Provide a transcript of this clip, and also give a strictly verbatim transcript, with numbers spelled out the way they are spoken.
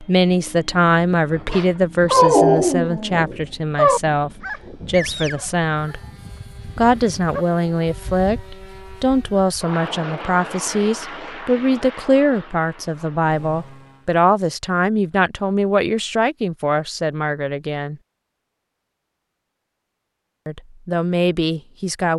Many's the time I repeated the verses in the seventh chapter to myself, just for the sound. God does not willingly afflict. Don't dwell so much on the prophecies, but read the clearer parts of the Bible. But all this time you've not told me what you're striking for, said Margaret again. Though maybe he's got